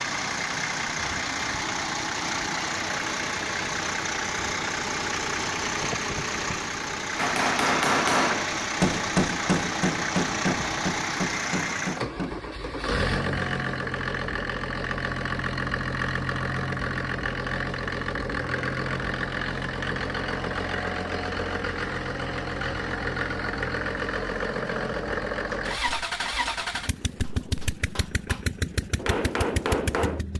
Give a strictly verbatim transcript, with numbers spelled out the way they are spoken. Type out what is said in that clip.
(no speech)